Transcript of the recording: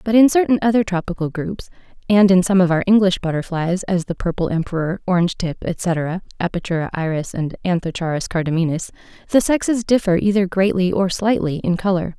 But in certain other tropical groups, and in some of our English butterflies, as the purple emperor, orange tip, etc., Apatura iris and Anthocharis cardamines, the sexes differ either greatly or slightly in color.